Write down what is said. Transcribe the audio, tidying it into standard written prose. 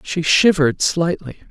She shivered slightly.